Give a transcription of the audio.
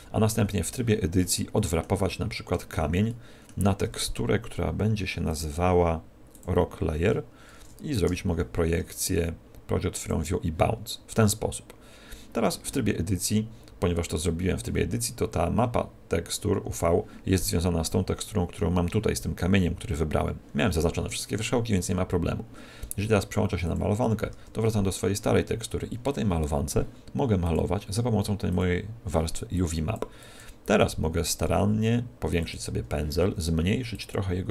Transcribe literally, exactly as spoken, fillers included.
a następnie w trybie edycji odwrapować na przykład kamień na teksturę, która będzie się nazywała Rock Layer i zrobić mogę projekcję Project From View i Bounce w ten sposób. Teraz w trybie edycji, ponieważ to zrobiłem w trybie edycji, to ta mapa tekstur U V jest związana z tą teksturą, którą mam tutaj, z tym kamieniem, który wybrałem. Miałem zaznaczone wszystkie wierzchołki, więc nie ma problemu. Jeżeli teraz przełączę się na malowankę, to wracam do swojej starej tekstury i po tej malowance mogę malować za pomocą tej mojej warstwy U V Map. Teraz mogę starannie powiększyć sobie pędzel, zmniejszyć trochę jego